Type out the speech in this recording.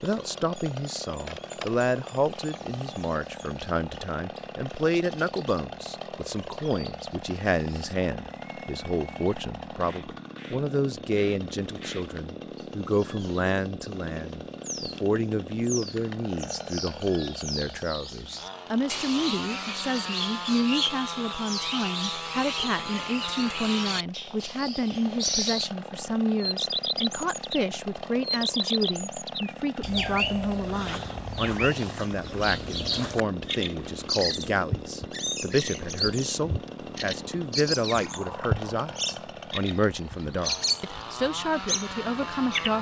Without stopping his song, the lad halted in his march from time to time and played at knuckle bones with some coins which he had in his hand, his whole fortune probably. One of those gay and gentle children who go from land to land, affording a view of their needs through the holes in their trousers. A Mr. Moody of Cesme, near Newcastle upon Tyne, had a cat in 1829, which had been in his possession for some years, and caught fish with great assiduity, and frequently brought them home alive. On emerging from that black and deformed thing which is called the galleys, the bishop had hurt his soul, as too vivid a light would have hurt his eyes, on emerging from the dark. So sharply that he overcometh darkness,